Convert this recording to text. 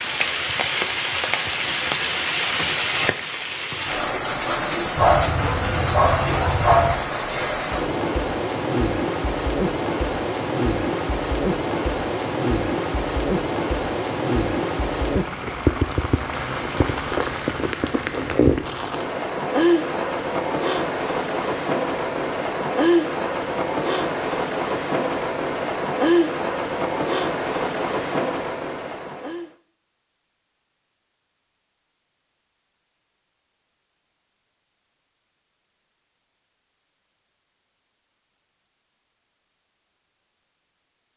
(no speech)